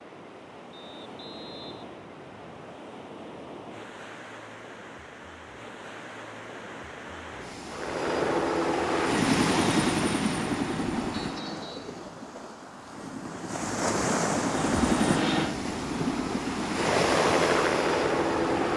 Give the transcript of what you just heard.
(no speech)